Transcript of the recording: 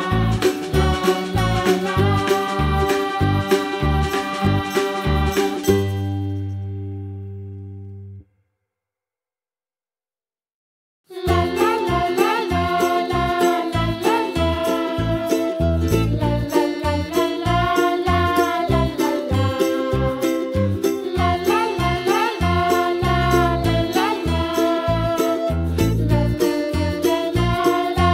(no speech)